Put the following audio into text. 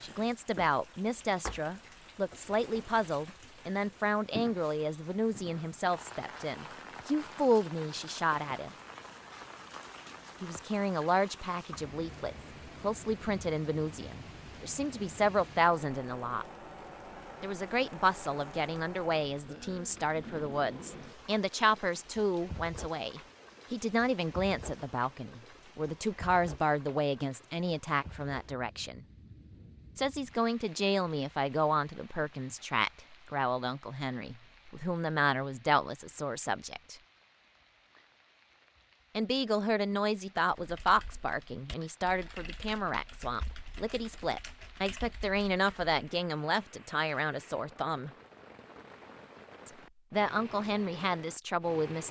She glanced about, missed Estra, looked slightly puzzled, and then frowned angrily as the Venusian himself stepped in. "You fooled me," she shot at him. He was carrying a large package of leaflets, closely printed in Venusian. There seemed to be several thousand in the lot. There was a great bustle of getting underway as the team started for the woods, and the choppers, too, went away. He did not even glance at the balcony, where the 2 cars barred the way against any attack from that direction. "Says he's going to jail me if I go on to the Perkins tract," growled Uncle Henry, with whom the matter was doubtless a sore subject. And Beagle heard a noise he thought was a fox barking, and he started for the tamarack swamp, lickety-split. I expect there ain't enough of that gingham left to tie around a sore thumb. That Uncle Henry had this trouble with Miss